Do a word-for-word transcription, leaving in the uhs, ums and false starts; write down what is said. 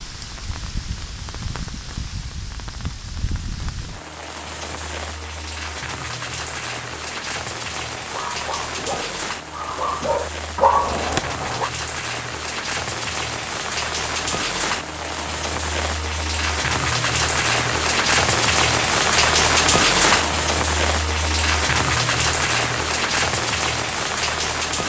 (no speech)